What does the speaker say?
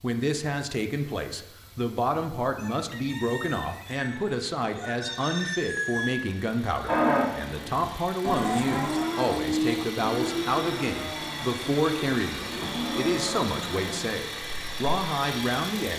When this has taken place, the bottom part must be broken off and put aside as unfit for making gunpowder, and the top part alone used. Always take the bowels out of game before carrying them. It is so much weight saved. Rawhide round the edge